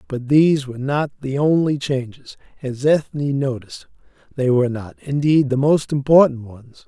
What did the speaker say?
But these were not the only changes, as Ethne noticed. They were not, indeed, the most important ones.